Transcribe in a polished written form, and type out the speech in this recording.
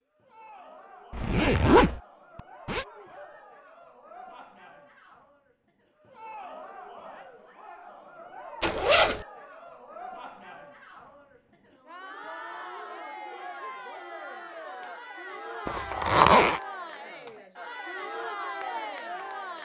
(no speech)